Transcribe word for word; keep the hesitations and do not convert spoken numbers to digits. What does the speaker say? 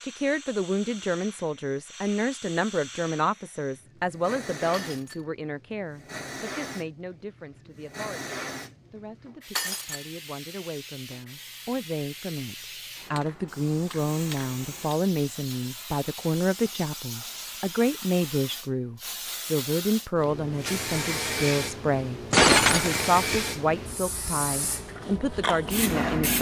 She cared for the wounded German soldiers and nursed a number of German officers, as well as the Belgians who were in her care. But this made no difference to the authorities. The rest of the picnic party had wandered away from them, or they from it. Out of the green-grown mound of fallen masonry by the corner of the chapel, a great maybush grew, silvered and pearled on heavy scented still spray, and her softest white silk tie, and put the gardenia in its